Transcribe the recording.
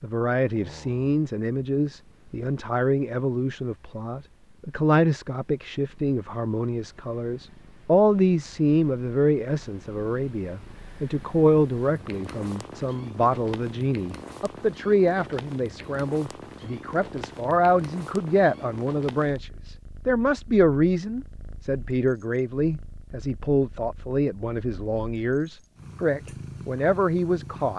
the variety of scenes and images, the untiring evolution of plot, the kaleidoscopic shifting of harmonious colors, all these seem of the very essence of Arabia, and to coil directly from some bottle of a genie. Up the tree after him they scrambled, and he crept as far out as he could get on one of the branches. "There must be a reason," said Peter gravely, as he pulled thoughtfully at one of his long ears. Frick, whenever he was caught,